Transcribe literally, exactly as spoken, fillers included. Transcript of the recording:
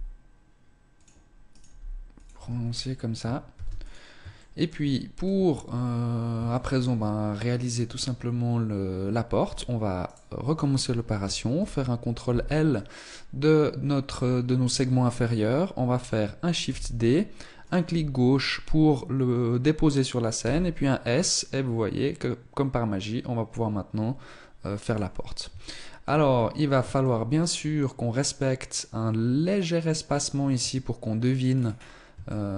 prononcé comme ça. Et puis pour euh, à présent ben, réaliser tout simplement le, la porte, on va recommencer l'opération, faire un contrôle L de, notre, de nos segments inférieurs, on va faire un Shift D, un clic gauche pour le déposer sur la scène et puis un S, et vous voyez que comme par magie on va pouvoir maintenant euh, faire la porte. Alors il va falloir bien sûr qu'on respecte un léger espacement ici pour qu'on devine euh,